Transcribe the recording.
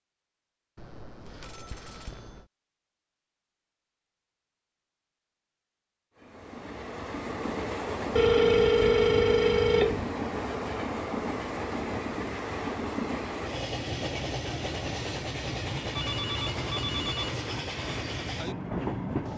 (no speech)